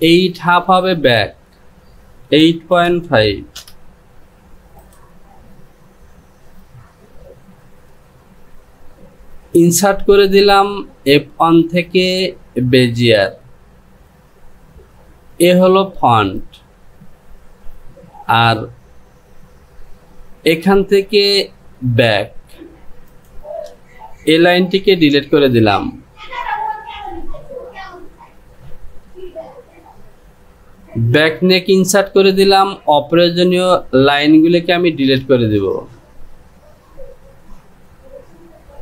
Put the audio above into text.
8 half হবে back 8.5 insert করে দিলাম F1 থেকে বেজিয়ার এ হলো ফন্ট আর এখান থেকে ব্যাক এই লাইনটিকে ডিলিট করে দিলাম ব্যাক নেক ইনসার্ট করে দিলাম অপ্রয়োজনীয় লাইনগুলোকে আমি ডিলিট করে দেব